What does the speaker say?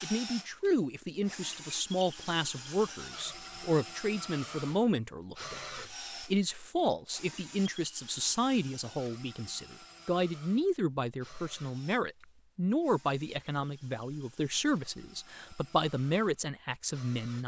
It may be true if the interests of a small class of workers or of tradesmen for the moment are looked after. It is false if the interests of society as a whole be considered, guided neither by their personal merit nor by the economic value of their services, but by the merits and acts of men